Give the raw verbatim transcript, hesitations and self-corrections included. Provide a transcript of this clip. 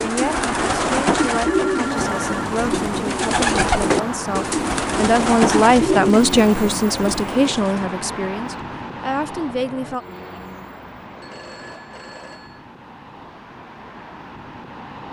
and yet after experiencing life of consciousness and growth into a comprehension of oneself and of one's life that most young persons must occasionally have experienced, I often vaguely felt